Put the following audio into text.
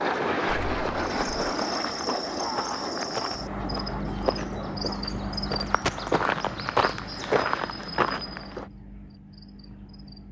(no speech)